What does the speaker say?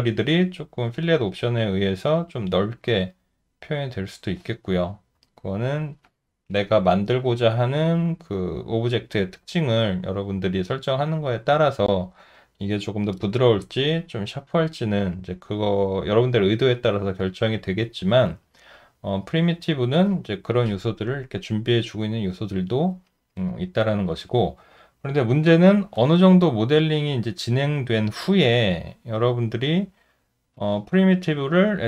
갤러리들이 조금 필리엣 옵션에 의해서 좀 넓게 표현이 될 수도 있겠고요. 그거는 내가 만들고자 하는 그 오브젝트의 특징을 여러분들이 설정하는 거에 따라서 이게 조금 더 부드러울지 좀 샤프할지는 이제 그거 여러분들의 의도에 따라서 결정이 되겠지만, 프리미티브는 이제 그런 요소들을 이렇게 준비해 주고 있는 요소들도 있다라는 것이고, 그런데 문제는 어느 정도 모델링이 이제 진행된 후에 여러분들이 프리미티브를